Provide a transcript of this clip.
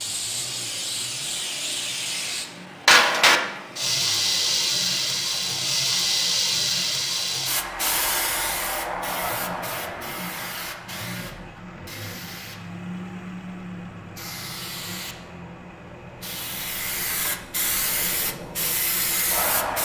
(no speech)